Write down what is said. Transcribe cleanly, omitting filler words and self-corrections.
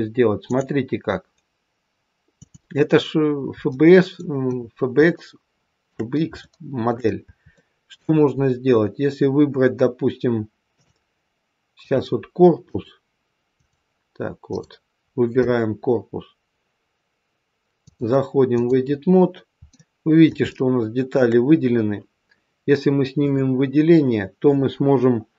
сделать. Смотрите как. Это FBX модель. Что можно сделать? Если выбрать, допустим, сейчас вот корпус. Так вот. Выбираем корпус. Заходим в Edit Mode. Вы видите, что у нас детали выделены. Если мы снимем выделение, то мы сможем